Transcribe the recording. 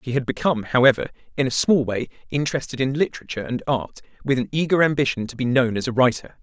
He had become, however, in a small way, interested in literature and art, with an eager ambition to be known as a writer.